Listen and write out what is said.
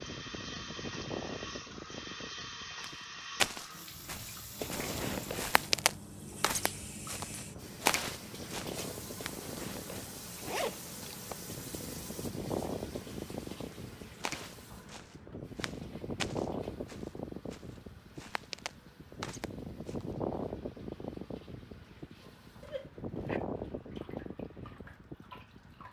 (no speech)